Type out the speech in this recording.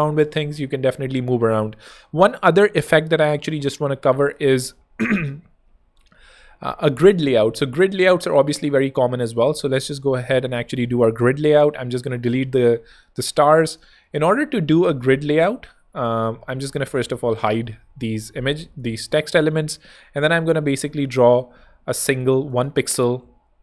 with things, you can definitely move around. One other effect that I actually just want to cover is a grid layout. So grid layouts are obviously very common as well. So let's just go ahead and actually do our grid layout. I'm just going to delete the stars. In order to do a grid layout, I'm just going to first of all hide these text elements, and then I'm going to basically draw a single 1 pixel